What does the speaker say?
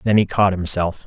Then he caught himself.